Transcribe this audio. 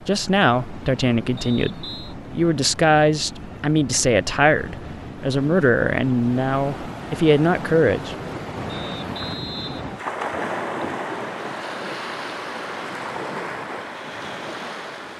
"Just now," D'Artagnan continued, "you were disguised, I mean to say attired, as a murderer, and now, if you had not courage..."